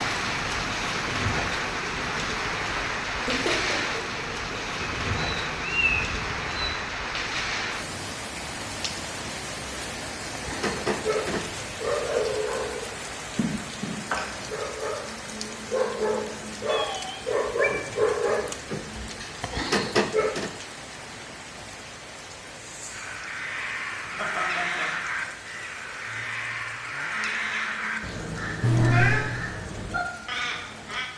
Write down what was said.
(no speech)